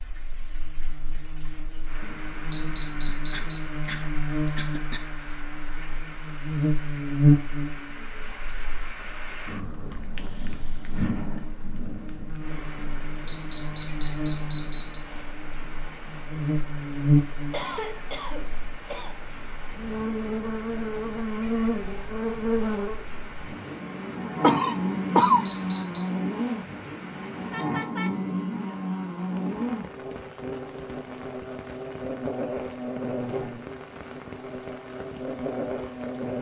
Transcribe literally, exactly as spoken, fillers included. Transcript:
(no speech)